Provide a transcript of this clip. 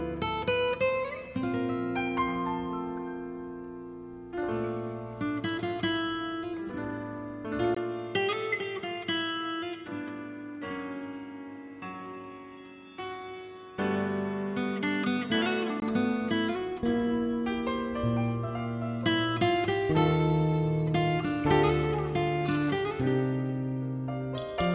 (no speech)